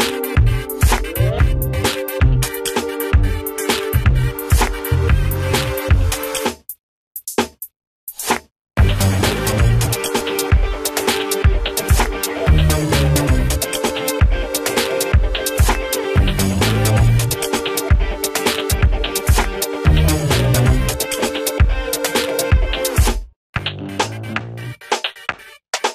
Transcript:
(no speech)